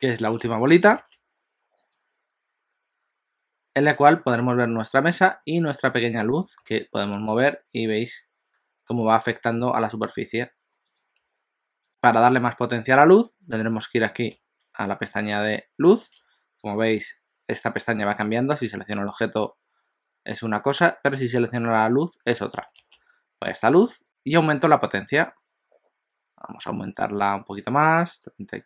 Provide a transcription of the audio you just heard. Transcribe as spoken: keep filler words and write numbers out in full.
que es la última bolita, en la cual podremos ver nuestra mesa y nuestra pequeña luz que podemos mover y veis cómo va afectando a la superficie. Para darle más potencia a la luz tendremos que ir aquí a la pestaña de luz. Como veis, esta pestaña va cambiando. Si selecciono el objeto es una cosa, pero si selecciono la luz es otra. Pues esta luz y aumento la potencia. Vamos a aumentarla un poquito más, treinta y